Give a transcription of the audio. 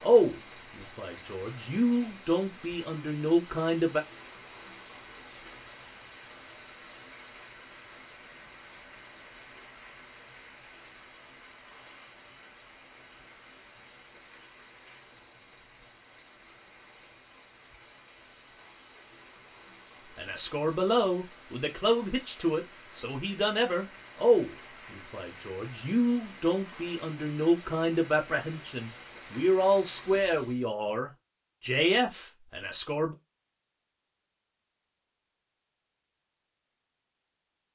Oh, replied George, you don't be under no kind of and a score below, with a clove hitched to it, so he done ever. Oh, replied George, you don't be under no kind of apprehension. We're all square, we are. JF, and a score...